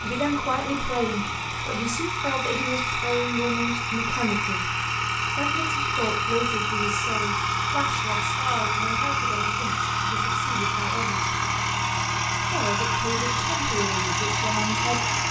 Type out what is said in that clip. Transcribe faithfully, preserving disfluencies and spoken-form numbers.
began quietly praying, but he soon felt that he was praying almost mechanically. Fragments of thought floated through his soul, flashed like stars in a half a dozen instants to be succeeded by others. Still the pose was temporary which the monk had